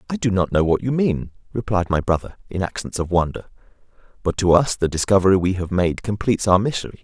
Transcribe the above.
"I do not know what you mean," replied my brother in accents of wonder. "But to us the discovery we have made completes our mystery.